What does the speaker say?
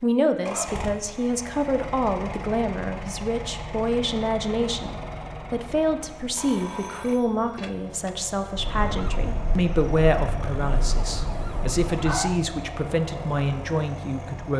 We know this because he has covered all with the glamour of his rich, boyish imagination that failed to perceive the cruel mockery of such selfish pageantry. Me beware of paralysis, as if a disease which prevented my enjoying you could grow